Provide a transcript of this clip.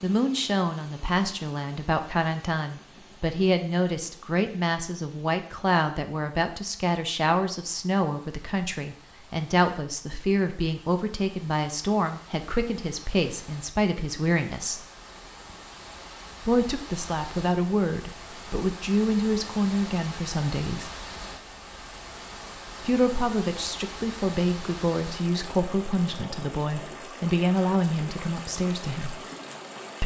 The moon shone on the pasture land about Carentan, but he had noticed great masses of white cloud that were about to scatter showers of snow over the country, and doubtless the fear of being overtaken by a storm had quickened his pace in spite of his weariness. Roy took the slack without a word, but withdrew into his corner again for some days. Fyodor Pavlovitch strictly forbade Grigori to use corporal punishment to the boy, and began allowing him to come upstairs to him.